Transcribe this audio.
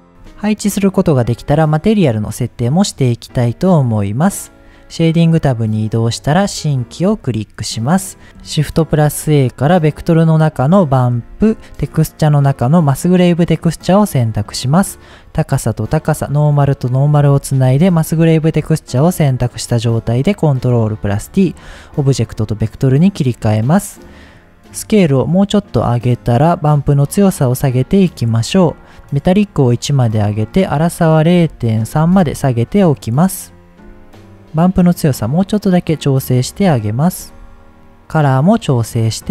配置することができたらマテリアルの設定もしていきたいと思います。シェーディングタブに移動したら新規をクリックします。シフトプラス A からベクトルの中のバンプ、テクスチャの中のマスグレイブテクスチャを選択します。高さと高さ、ノーマルとノーマルをつないでマスグレイブテクスチャを選択した状態でコントロールプラス T、オブジェクトとベクトルに切り替えます。スケールをもうちょっと上げたらバンプの強さを下げていきましょう。メタリックを1まで上げて粗さは 0.3 まで下げておきます。バンプの強さもうちょっとだけ調整してあげます。カラーも調整して